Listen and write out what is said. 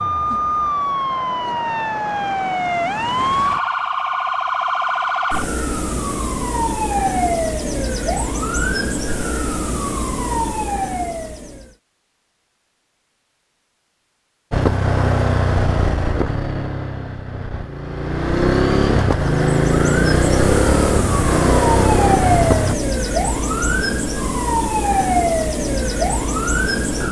(no speech)